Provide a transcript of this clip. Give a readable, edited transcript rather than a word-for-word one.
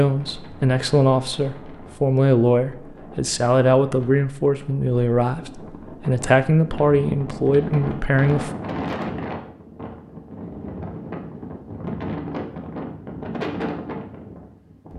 Jones, an excellent officer, formerly a lawyer, had sallied out with the reinforcement newly arrived, and attacking the party employed in repairing the